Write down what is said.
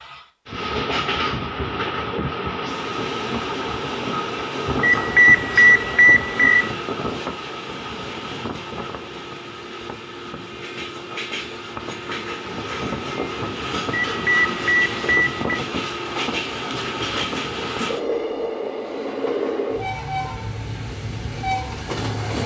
(no speech)